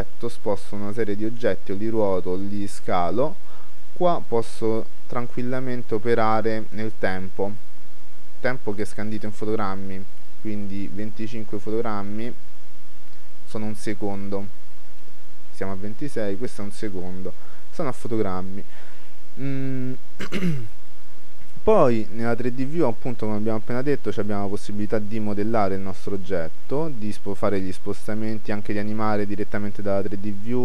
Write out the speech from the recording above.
sposto una serie di oggetti, o li ruoto o li scalo, qua posso tranquillamente operare nel tempo che è scandito in fotogrammi, quindi 25 fotogrammi sono un secondo, siamo a 26, questo è un secondo, sono a fotogrammi. Poi nella 3D View, appunto, come abbiamo appena detto, abbiamo la possibilità di modellare il nostro oggetto, di fare gli spostamenti, anche di animare direttamente dalla 3D View,